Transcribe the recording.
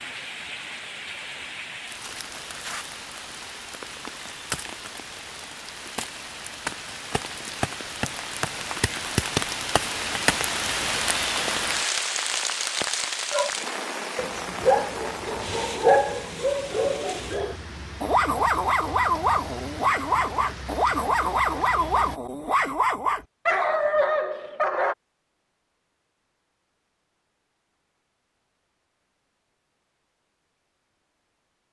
(no speech)